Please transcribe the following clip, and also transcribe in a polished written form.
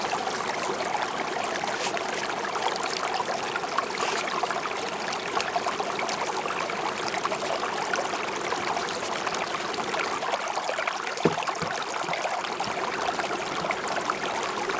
(no speech)